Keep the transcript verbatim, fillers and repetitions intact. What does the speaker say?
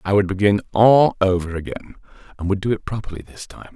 I would begin all over again, and would do it properly this time.